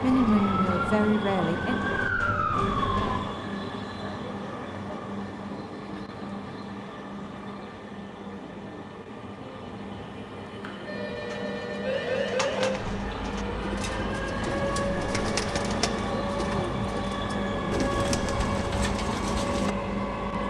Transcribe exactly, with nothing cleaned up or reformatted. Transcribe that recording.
No, no, no, no, no, very rarely. And